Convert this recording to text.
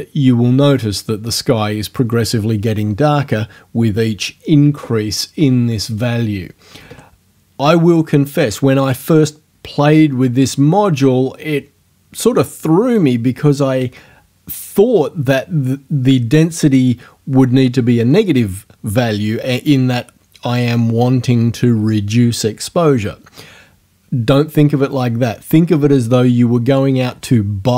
you will notice that the sky is progressively getting darker with each increase in this value. I will confess, when I first played with this module, it sort of threw me because I thought that the density would need to be a negative value, in that I am wanting to reduce exposure. Don't think of it like that. Think of it as though you were going out to buy